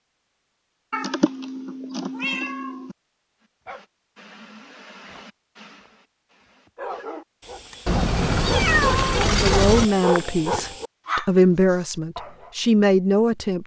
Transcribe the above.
A low mantelpiece of embarrassment. She made no attempt